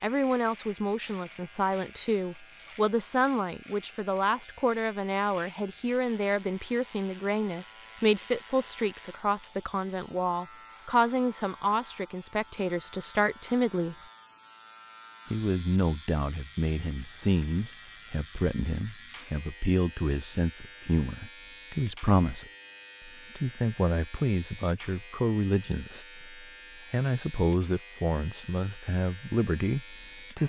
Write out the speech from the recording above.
Everyone else was motionless and silent too, while the sunlight, which for the last quarter of an hour had here and there been piercing the grayness, made fitful streaks across the convent wall, causing some awe-stricken spectators to start timidly. He would no doubt have made him scenes, have threatened him, have appealed to his sense of humor, to his promises. Do think what I please about your co-religionists, and I suppose that Florence must have liberty to